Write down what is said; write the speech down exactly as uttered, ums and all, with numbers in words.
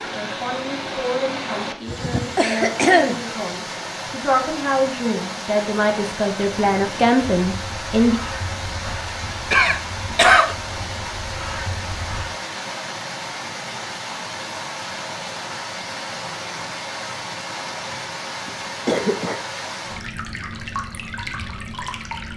The Brockenhauer drew that they might discuss their plan of campaign in